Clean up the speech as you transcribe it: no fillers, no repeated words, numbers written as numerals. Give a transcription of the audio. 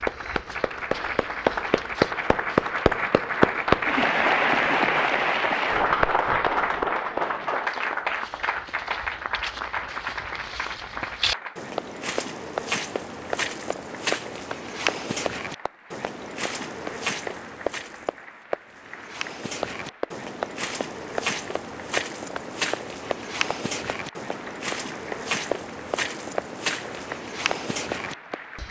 (no speech)